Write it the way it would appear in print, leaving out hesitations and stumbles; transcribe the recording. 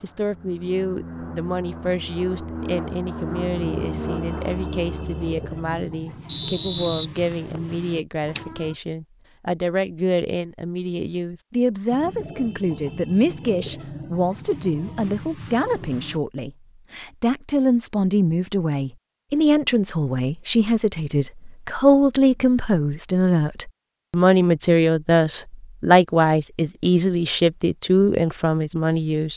Historically viewed, the money first used in any community is seen in every case to be a commodity capable of giving immediate gratification, a direct good in immediate use. The observers concluded that Miss Gish was to do a little galloping shortly. Dactyl and Spondy moved away. In the entrance hallway, she hesitated, coldly composed and alert. Money material thus, likewise, is easily shifted to and from its money use.